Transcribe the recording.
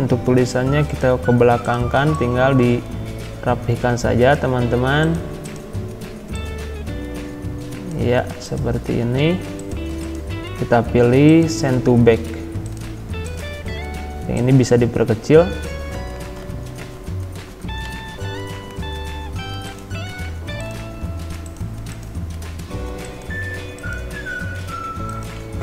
Untuk tulisannya kita kebelakangkan, tinggal dirapihkan saja teman-teman. Ya, seperti ini. Kita pilih send to back. Yang ini bisa diperkecil.